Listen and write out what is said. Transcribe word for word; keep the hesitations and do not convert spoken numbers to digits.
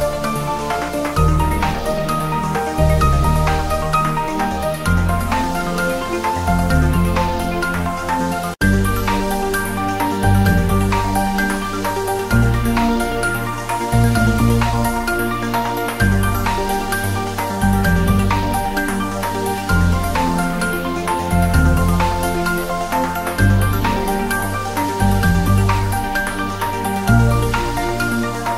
(no speech)